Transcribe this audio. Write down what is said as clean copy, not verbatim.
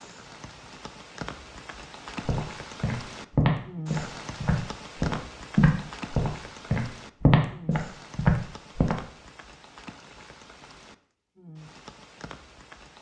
(no speech)